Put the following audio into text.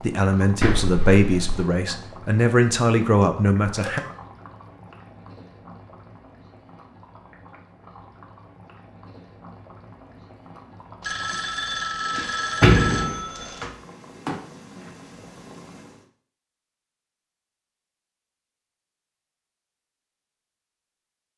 The Alimentals are the babies of the race and never entirely grow up, no matter how.